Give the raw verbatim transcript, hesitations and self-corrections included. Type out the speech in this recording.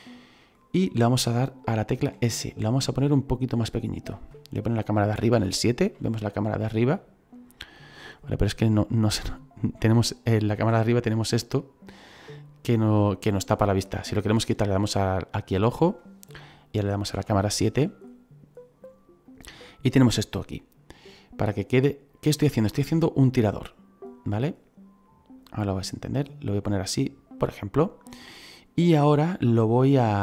Y le vamos a dar a la tecla S. Lo vamos a poner un poquito más pequeñito. Le voy a poner la cámara de arriba en el siete. Vemos la cámara de arriba. Vale, pero es que no, no tenemos en la cámara de arriba tenemos esto que, no, que nos tapa la vista. Si lo queremos quitar, le damos a, aquí el ojo. Y ahora le damos a la cámara siete. Y tenemos esto aquí. Para que quede... ¿Qué estoy haciendo? Estoy haciendo un tirador. ¿Vale? Ahora lo vais a entender. Lo voy a poner así, por ejemplo. Y ahora lo voy a...